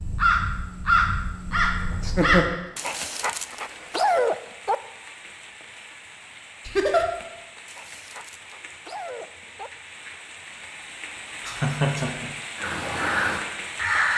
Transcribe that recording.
(no speech)